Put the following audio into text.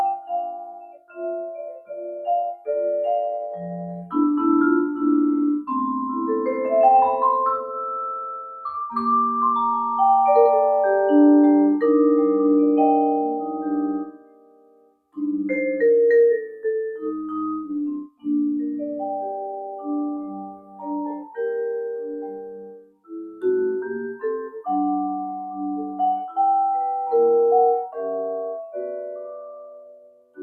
(no speech)